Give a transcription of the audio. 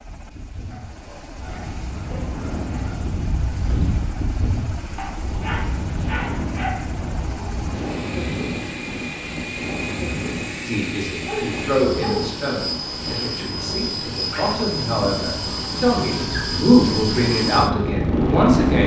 It's easy to throw in the stone and it should sink to the bottom, however. Tell me, who will bring it out again? Once again,